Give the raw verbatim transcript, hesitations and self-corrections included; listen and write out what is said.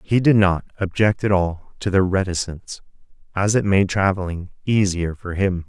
He did not object at all to their reticence, as it made traveling easier for him.